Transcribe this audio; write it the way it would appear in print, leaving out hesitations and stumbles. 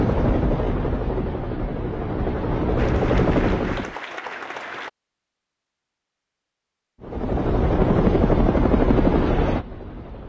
(no speech)